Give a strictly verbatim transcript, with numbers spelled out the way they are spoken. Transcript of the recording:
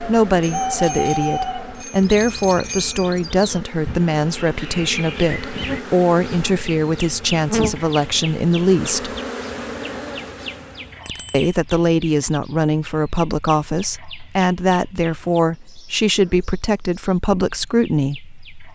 "Nobody," said the idiot. And therefore the story doesn't hurt the man's reputation a bit, or interfere with his chances of election in the least. Say that the lady is not running for a public office, and that, therefore, she should be protected from public scrutiny.